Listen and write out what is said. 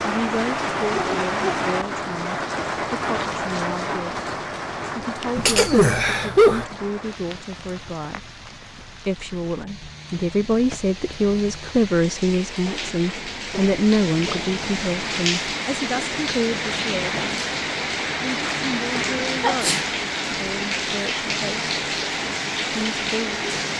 I'm going to call you real time. The cops are now good. He told the others to interview the daughter for his bride, if she were willing. And everybody said that he was as clever as he was handsome, and that no one could be compared to him. As he thus concluded this word, he seemed very low, very spiritual face. He was full.